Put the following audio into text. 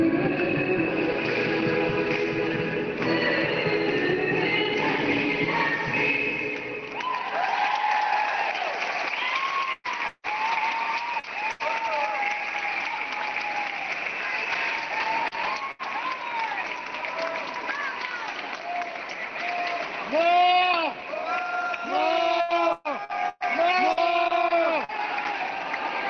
(no speech)